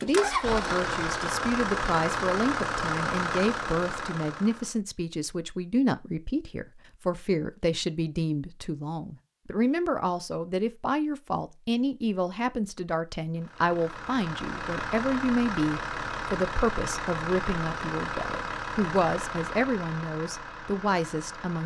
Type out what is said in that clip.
These four virtues disputed the prize for a length of time and gave birth to magnificent speeches which we do not repeat here, for fear they should be deemed too long. But remember also that if by your fault any evil happens to D'Artagnan, I will find you, wherever you may be, for the purpose of ripping up your belly, who was, as everyone knows, the wisest among